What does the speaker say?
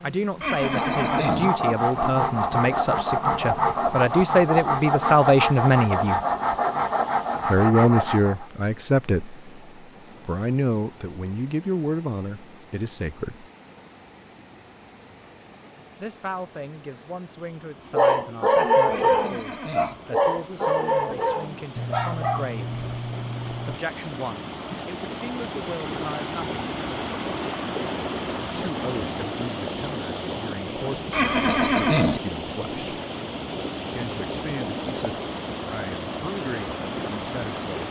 I do not say that it is the duty of all persons to make such signature, but I do say that it will be the salvation of many of you. Very well, monsieur, I accept it, for I know that when you give your word of honor, it is sacred. This foul thing gives one swing to its side, and our best merchants fall. Their stores are sold, and they sink into dishonored graves. Objection 1. It would seem that the will desires nothing but silver. Two others have agreed to counter, fearing forfeit to feed on flesh. And to expand, as he said, I am hungry, and said so.